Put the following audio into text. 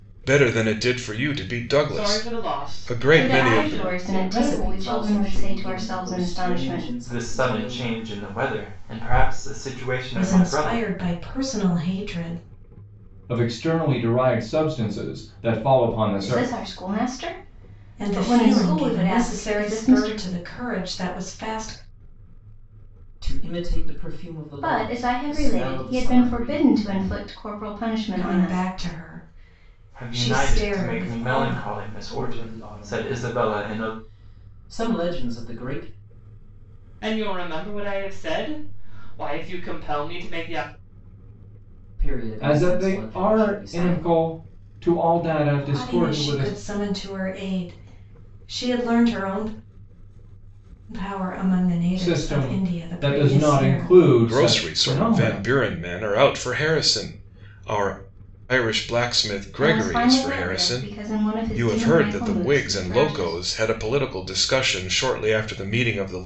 Better than it did for you to beat Douglas. Sorry for the loss. A great many of them. We children would say to ourselves in astonishment. This sudden change in the weather, and perhaps a situation was inspired by personal hatred of externally derived substances that fall upon the surface. Is this our schoolmaster? And the feeling gave a necessary spur to the courage that was fast to imitate the perfume of the Lord. But, as I have related, he had been forbidden to inflict corporal punishment on us. Back to her. She stared to make me melancholy, Miss Horton, said Isabella in a... Some legends of the great... And you'll remember what I have said? Why, if you compel me to make the... Period. As that they are inimical to all data discordant with... She could summon to her aid. She had learned her own power among the natives of India. That does not include... Groceries from Van Buren men are out for Harrison. Our Irish blacksmith Gregory is for Harrison. You have heard that the Whigs and Locos had a political discussion shortly after the meeting of the